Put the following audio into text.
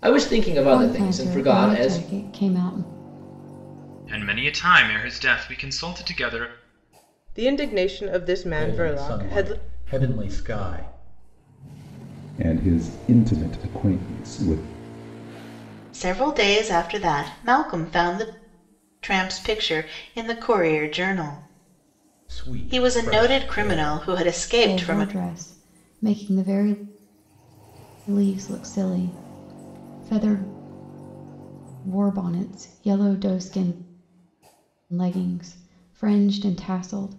I was thinking of other things and forgot as it came out. And many a time ere his death we consulted together. The indignation of this man Verloc had heavenly sky, and his intimate acquaintance with. Several days after that, Malcolm found the tramp's picture in the Courier Journal. He was a noted criminal who had escaped from a dress, making the very leaves look silly. Feather war bonnets, yellow doeskin leggings, fringed and tasseled,